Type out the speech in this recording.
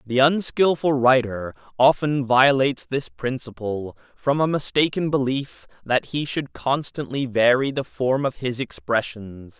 The unskillful writer often violates this principle from a mistaken belief that he should constantly vary the form of his expressions.